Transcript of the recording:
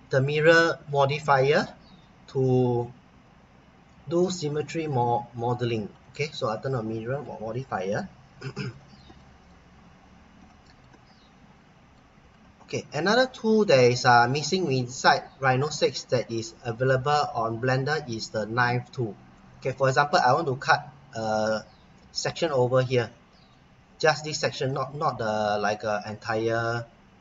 the mirror modifier to do symmetry modeling. Okay, so I turn on mirror modifier. Okay, another tool that is missing inside Rhino 6 that is available on Blender is the knife tool. Okay, for example, I want to cut a section over here, just this section, not the like entire